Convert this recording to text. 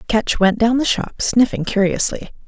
Ketch went down the shop, sniffing curiously.